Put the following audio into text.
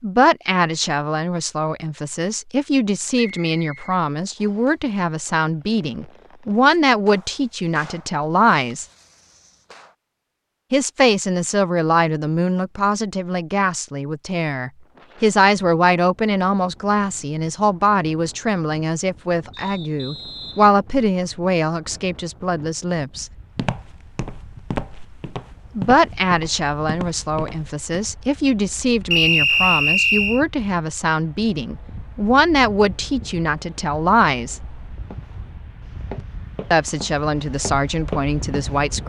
But, added Chauvelin with slow emphasis, if you deceived me in your promise, you were to have a sound beating, one that would teach you not to tell lies. His face in the silvery light of the moon looked positively ghastly with terror. His eyes were wide open and almost glassy, and his whole body was trembling as if with ague, while a piteous wail escaped his bloodless lips. But, added Chauvelin with slow emphasis, if you deceived me in your promise, you were to have a sound beating, one that would teach you not to tell lies. Said Chauvelin to the sergeant, pointing to this white